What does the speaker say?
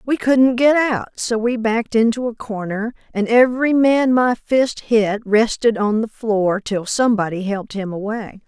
We couldn't get out, so we backed into a corner, and every man my fist hit rested on the floor till somebody helped him away.